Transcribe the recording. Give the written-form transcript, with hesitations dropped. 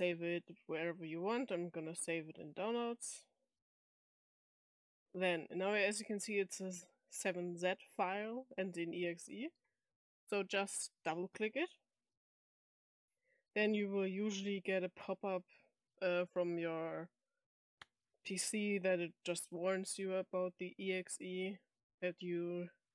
save it wherever you want. I'm gonna save it in downloads. Then, now as you can see, it's a 7Z file and in exe. So just double click it. Then you will usually get a pop-up from your PC that it just warns you about the exe that you